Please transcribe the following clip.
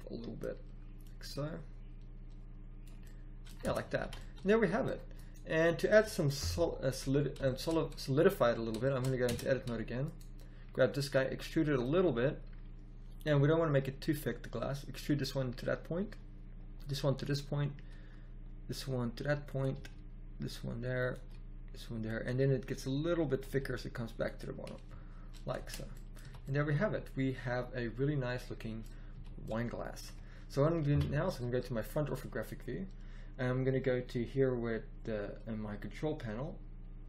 a little bit, like so. Yeah, like that. And there we have it. And to add some solidify it a little bit, I'm going to go into edit mode again. Grab this guy, extrude it a little bit. And we don't want to make it too thick, the glass. Extrude this one to that point. This one to this point. This one to that point. This one there. This one there. And then it gets a little bit thicker as it comes back to the bottom. Like so. And there we have it. We have a really nice looking wine glass. So what I'm going to do now is I'm going to go to my front orthographic view. And I'm going to go to here with my control panel.